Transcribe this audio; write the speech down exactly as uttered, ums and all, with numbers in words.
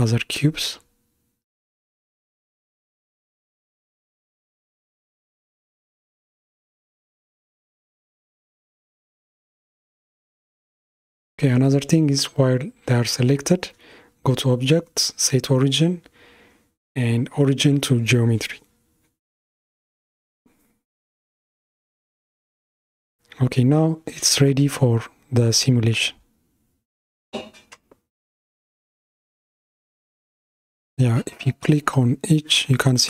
other cubes. Okay, another thing is while they are selected, go to Objects, Set Origin, and Origin to Geometry. Okay, now it's ready for the simulation. Yeah, if you click on each, you can see